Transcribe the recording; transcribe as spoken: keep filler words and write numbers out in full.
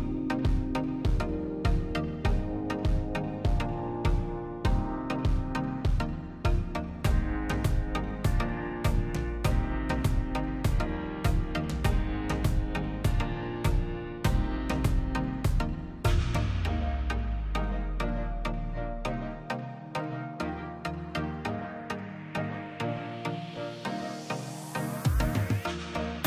(no speech)